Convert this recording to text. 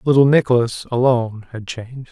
Little Nicholas alone had changed.